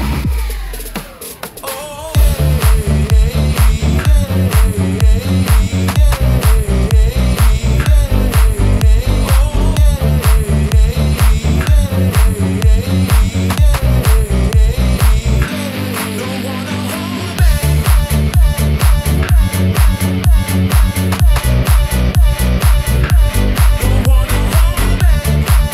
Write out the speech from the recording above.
(no speech)